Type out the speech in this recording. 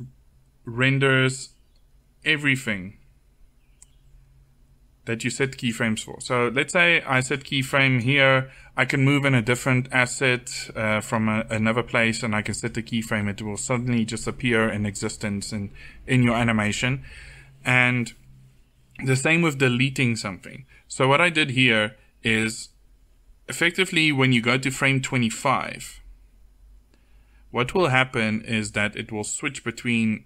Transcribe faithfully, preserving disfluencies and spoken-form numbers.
renders everything that you set keyframes for. So let's say I set keyframe here. I can move in a different asset uh, from a, another place, and I can set the keyframe. It will suddenly just appear in existence in, in your animation. And the same with deleting something. So what I did here is effectively when you go to frame twenty-five, what will happen is that it will switch between